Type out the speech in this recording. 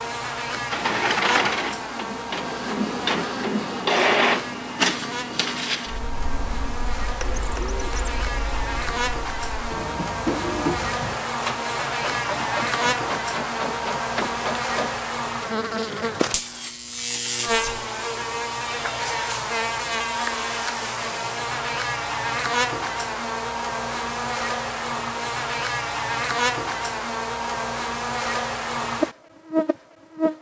(no speech)